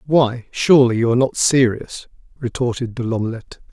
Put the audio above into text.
"Why, surely you are not serious," retorted de L'Omelette.